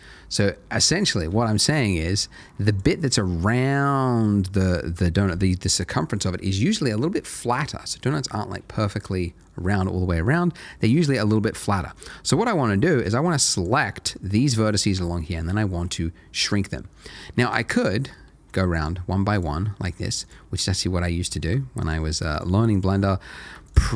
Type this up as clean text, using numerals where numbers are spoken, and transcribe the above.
So essentially what I'm saying is the bit that's around the donut, the circumference of it is usually a little bit flatter. So donuts aren't like perfectly round all the way around. They're usually a little bit flatter. So what I want to do is I want to select these vertices along here, and then I want to shrink them. Now I could go around one by one like this, which is actually what I used to do when I was learning Blender